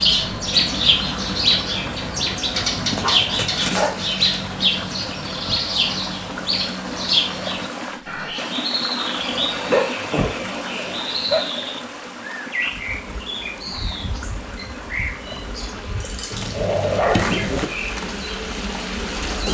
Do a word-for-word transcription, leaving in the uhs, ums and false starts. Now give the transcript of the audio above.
(no speech)